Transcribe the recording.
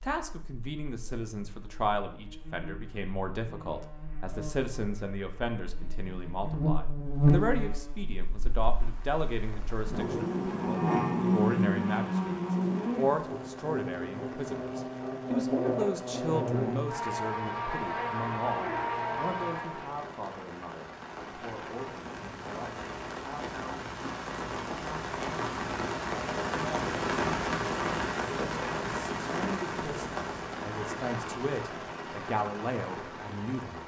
The task of convening the citizens for the trial of each offender became more difficult, as the citizens and the offenders continually multiplied, and the ready expedient was adopted of delegating the jurisdiction of the people to ordinary magistrates, or to extraordinary inquisitors. It was one of those children most deserving of pity among all, one of those who have father and mother, or orphans in life. And it's thanks to it that Galileo knew them.